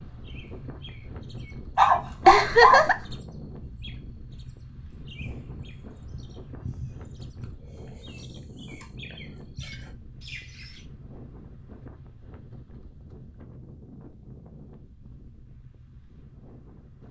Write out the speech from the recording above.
(no speech)